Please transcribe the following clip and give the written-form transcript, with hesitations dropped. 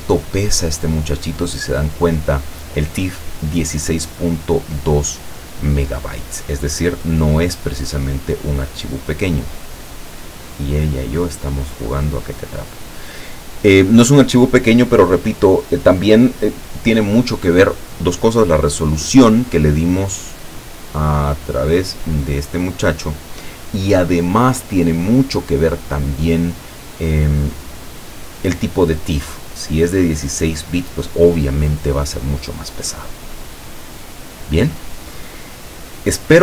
pesa este muchachito, si se dan cuenta, el TIFF 16.2 megabytes, es decir, no es precisamente un archivo pequeño. Y ella y yo estamos jugando a que te atrapo. No es un archivo pequeño, pero repito, también tiene mucho que ver dos cosas: la resolución que le dimos a través de este muchacho, y además tiene mucho que ver también el tipo de TIFF. Si es de 16 bits, pues obviamente va a ser mucho más pesado. Bien, espero